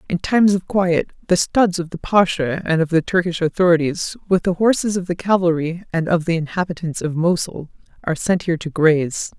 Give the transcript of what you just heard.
In times of quiet, the studs of the Pasha and of the Turkish authorities, with the horses of the cavalry and of the inhabitants of Mosul, are sent here to graze.